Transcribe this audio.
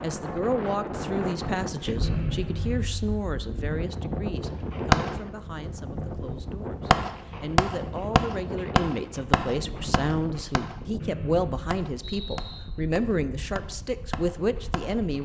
As the girl walked through these passages, she could hear snores of various degrees coming from behind some of the closed doors, and knew that all the regular inmates of the place were sound asleep. He kept well behind his people, remembering the sharp sticks with which the enemy